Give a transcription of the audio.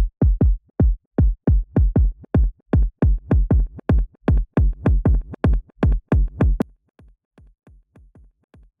(no speech)